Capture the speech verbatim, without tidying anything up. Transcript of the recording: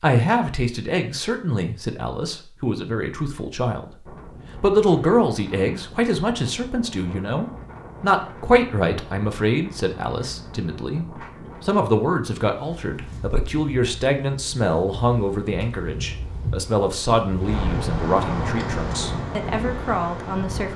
"I have tasted eggs, certainly," said Alice, who was a very truthful child. "But little girls eat eggs quite as much as serpents do, you know." "Not quite right, I'm afraid," said Alice, timidly. "Some of the words have got altered." A peculiar stagnant smell hung over the anchorage, a smell of sodden leaves and rotting tree trunks. That ever crawled on the surface